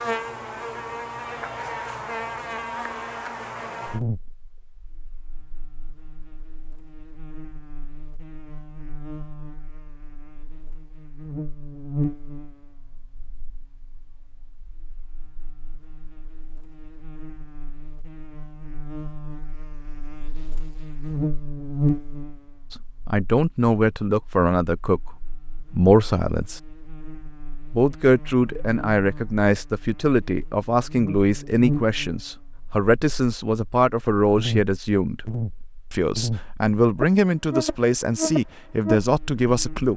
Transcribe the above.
I don't know where to look for another cook. More silence. Both Gertrude and I recognized the futility of asking Louise any questions. Her reticence was a part of a role she had assumed. Fierce, and we'll bring him into this place and see if there's aught to give us a clue.